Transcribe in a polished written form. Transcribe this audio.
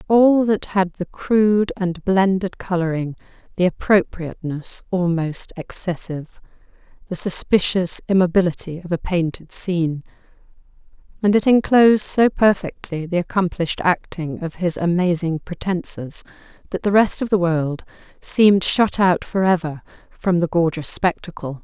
all that had the crude and blended colouring, the appropriateness almost excessive, the suspicious immobility of a painted scene, and it enclosed so perfectly the accomplished acting of his amazing pretences that the rest of the world seemed shut out forever from the gorgeous spectacle.